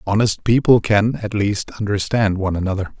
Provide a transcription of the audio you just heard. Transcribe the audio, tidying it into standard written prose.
Honest people can at least understand one another.